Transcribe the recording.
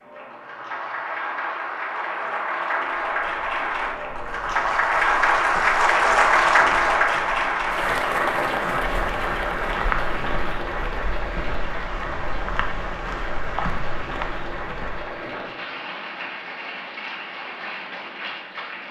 (no speech)